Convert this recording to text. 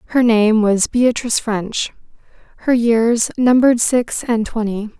Her name was Beatrice French. Her years numbered 6 and 20.